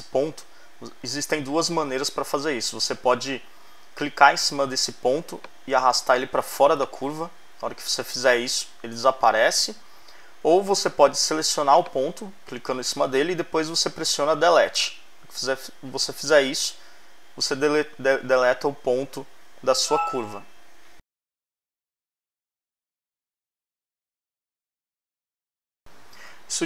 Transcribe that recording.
ponto, existem duas maneiras para fazer isso. Você pode clicar em cima desse ponto e arrastar ele para fora da curva. Na hora que você fizer isso, ele desaparece. Ou você pode selecionar o ponto, clicando em cima dele, e depois você pressiona Delete. Se você fizer isso, você deleta o ponto da sua curva.